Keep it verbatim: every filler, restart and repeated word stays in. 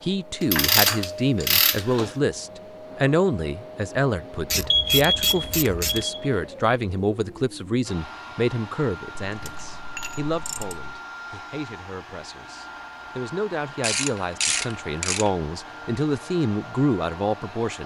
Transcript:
He too had his demons as well as Liszt, and only, as Ehlert puts it, theatrical fear of this spirit driving him over the cliffs of reason made him curb its antics. He loved Poland. He hated her oppressors. There was no doubt he idealized his country and her wrongs until the theme grew out of all proportion.